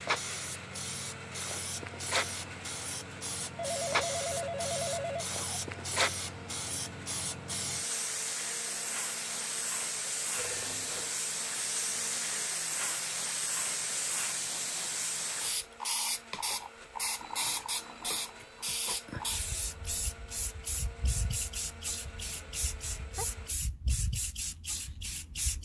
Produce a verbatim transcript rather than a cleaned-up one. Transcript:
(no speech)